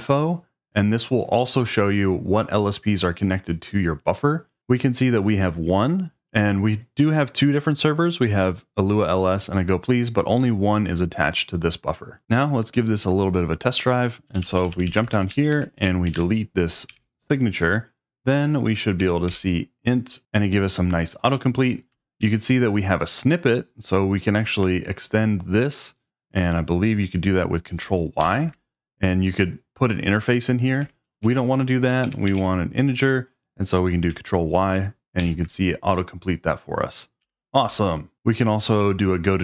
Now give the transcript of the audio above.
info, and this will also show you what LSPs are connected to your buffer. We can see that we have one, and we do have two different servers. We have a Lua LS and a GoPlease, but only one is attached to this buffer. Now let's give this a little bit of a test drive. And so if we jump down here and we delete this signature, then we should be able to see int, and it give us some nice autocomplete. You can see that we have a snippet, so we can actually extend this, and I believe you could do that with Control Y, and you could put an interface in here. We don't want to do that. We want an integer, and so we can do Control Y, and you can see it autocomplete that for us. Awesome. We can also do a go to